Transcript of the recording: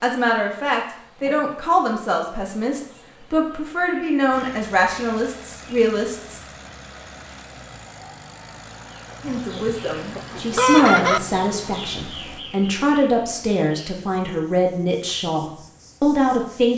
As a matter of fact, they don't call themselves pessimists, but prefer to be known as rationalists, realists, and wisdom. She smiled with satisfaction and trotted upstairs to find her red knit shawl, pulled out a faint